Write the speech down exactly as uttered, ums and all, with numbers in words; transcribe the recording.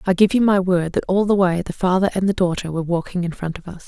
I give you my word that all the way the father and the daughter were walking in front of us.